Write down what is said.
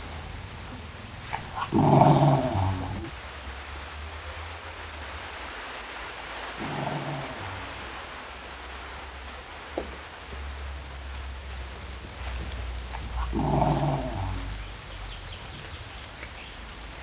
(no speech)